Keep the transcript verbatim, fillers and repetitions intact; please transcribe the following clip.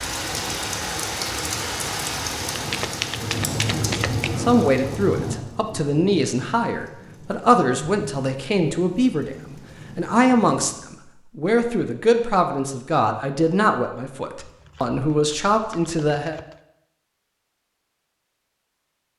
Some waded through it, up to the knees and higher, but others went till they came to a beaver dam, and I amongst them, where through the good providence of God I did not wet my foot, one who was chopped into the head.